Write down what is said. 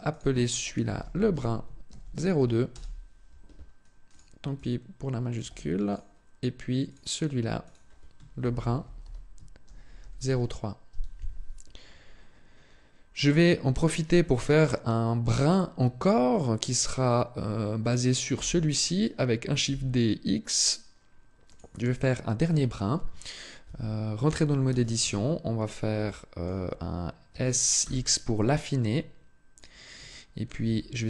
appeler celui-là le brin 02. Tant pis pour la majuscule. Et puis celui-là, le brin 03. Je vais en profiter pour faire un brin encore qui sera basé sur celui-ci avec un Shift D X. Je vais faire un dernier brin. Rentrer dans le mode édition, on va faire un SX pour l'affiner. Et puis je vais